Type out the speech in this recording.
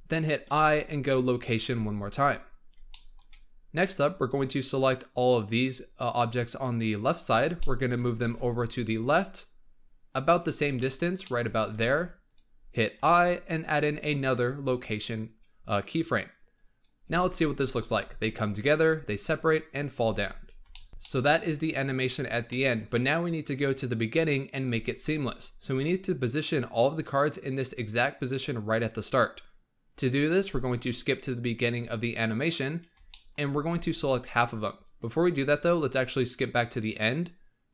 then hit I and go location one more time. Next up, we're going to select all of these objects on the left side. We're going to move them over to the left, about the same distance, right about there. Hit I and add in another location keyframe. Now let's see what this looks like. They come together, they separate, and fall down. So that is the animation at the end, but now we need to go to the beginning and make it seamless. So we need to position all of the cards in this exact position right at the start. To do this, we're going to skip to the beginning of the animation, and we're going to select half of them. Before we do that though, let's actually skip back to the end.